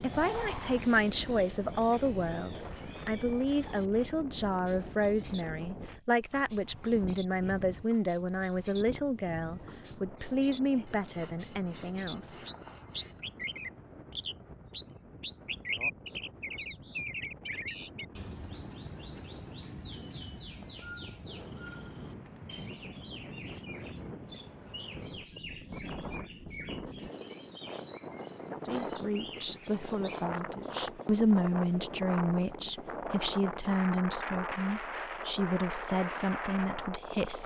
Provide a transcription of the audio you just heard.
If I might take my choice of all the world, I believe a little jar of rosemary, like that which bloomed in my mother's window when I was a little girl, would please me better than anything else. Reach the full advantage. It was a moment during which, if she had turned and spoken, she would have said something that would hiss